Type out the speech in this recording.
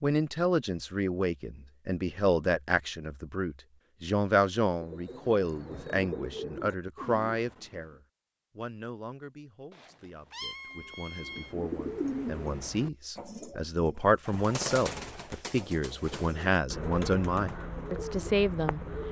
When intelligence reawakened and beheld that action of the brute, Jean Valjean recoiled with anguish and uttered a cry of terror. One no longer beholds the object which one has before one, and one sees, as though apart from oneself, the figures which one has in one's own mind. It's to save them,